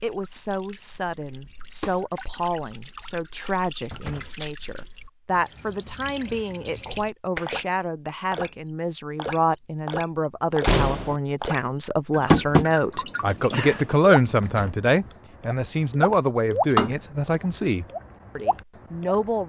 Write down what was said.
It was so sudden, so appalling, so tragic in its nature, that for the time being it quite overshadowed the havoc and misery wrought in a number of other California towns of lesser note. I've got to get to Cologne sometime today, and there seems no other way of doing it that I can see. Noble